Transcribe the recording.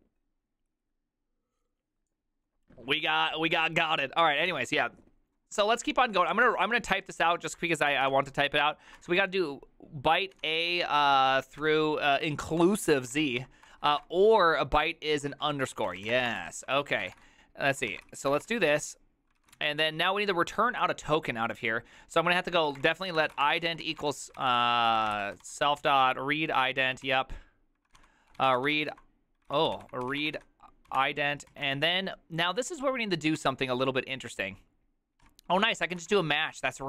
We got it. All right. Anyways, yeah. So let's keep on going. I'm gonna type this out just because I want to type it out. So we got to do byte A through inclusive Z, or a byte is an underscore. Yes. Okay. Let's see. So let's do this. And then now we need to return out a token out of here. So I'm going to have to go definitely let ident equals self dot read ident. Yep. Read ident. And then now this is where we need to do something a little bit interesting. Oh, nice. I can just do a match. That's